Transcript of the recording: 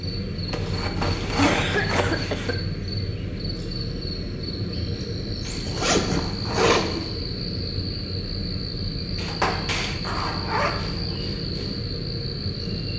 (no speech)